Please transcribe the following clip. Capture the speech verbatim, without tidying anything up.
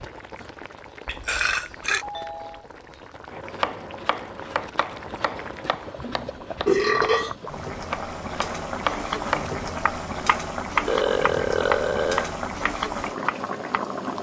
(no speech)